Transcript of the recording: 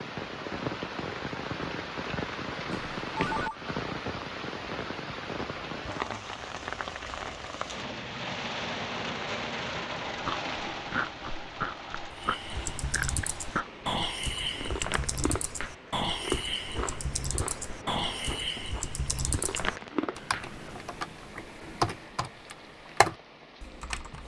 (no speech)